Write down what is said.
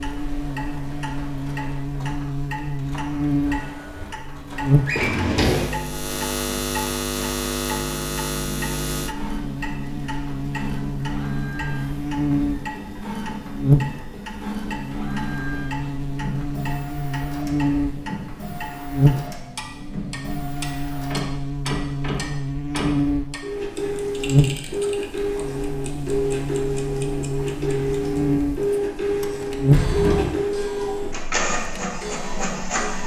(no speech)